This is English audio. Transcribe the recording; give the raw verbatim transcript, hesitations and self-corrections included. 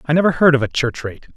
I never heard of a church rate.